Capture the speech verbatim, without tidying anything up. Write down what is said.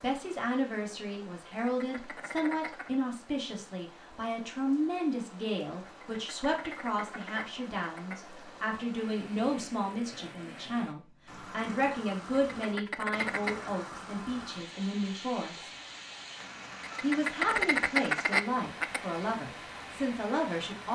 Bessie's anniversary was heralded somewhat inauspiciously by a tremendous gale which swept across the Hampshire Downs after doing no small mischief in the Channel, and wrecking a good many fine old oaks and beeches in the New Forest. He was happily placed in life for a lover, since a lover should